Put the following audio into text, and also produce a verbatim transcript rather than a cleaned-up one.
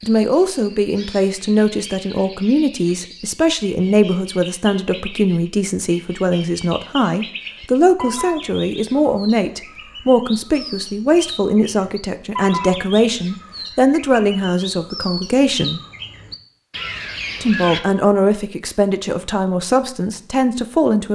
It may also be in place to notice that in all communities, especially in neighbourhoods where the standard of pecuniary decency for dwellings is not high, the local sanctuary is more ornate, more conspicuously wasteful in its architecture and decoration than the dwelling houses of the congregation. To involve an honorific expenditure of time or substance tends to fall into